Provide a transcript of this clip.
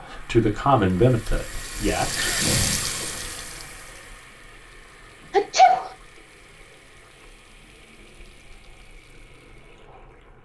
to the common benefit. Yes?